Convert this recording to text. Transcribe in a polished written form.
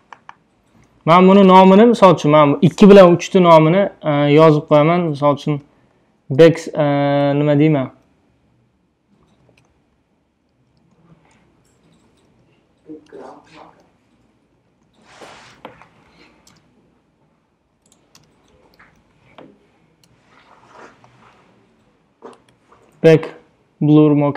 Men buni nomini misol uchun men 2 bilan 3 ni nomini yozib qo'yaman. Misol uchun Bex nima deyman? Back blur